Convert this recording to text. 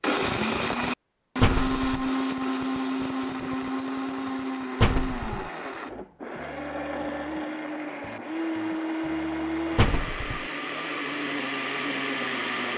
(no speech)